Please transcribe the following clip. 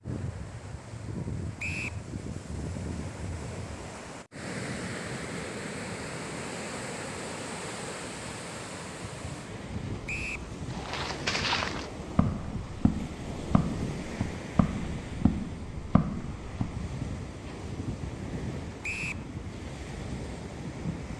(no speech)